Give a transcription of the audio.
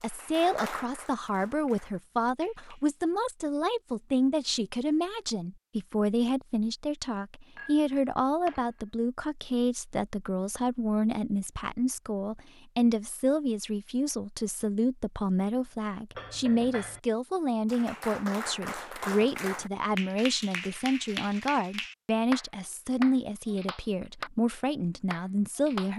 A sail across the harbor with her father was the most delightful thing that she could imagine. Before they had finished their talk, he had heard all about the blue cockades that the girls had worn at Miss Patten's school and of Sylvia's refusal to salute the Palmetto flag. She made a skillful landing at Fort Moultrie, greatly to the admiration of the sentry on guard, vanished as suddenly as he had appeared, more frightened now than Sylvia